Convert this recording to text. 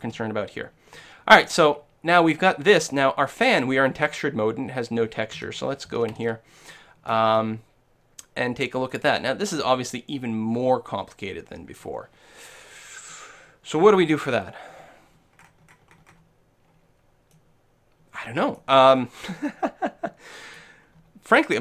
concerned about here. All right, so now we've got this. Now our fan, we are in textured mode and it has no texture. So let's go in here and take a look at that. Now this is obviously even more complicated than before. So what do we do for that? I don't know. Frankly,